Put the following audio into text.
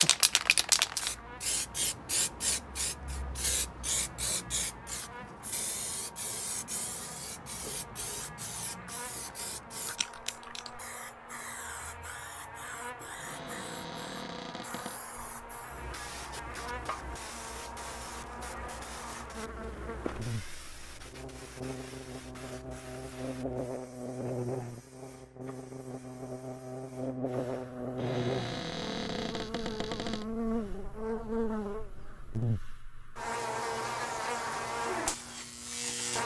(no speech)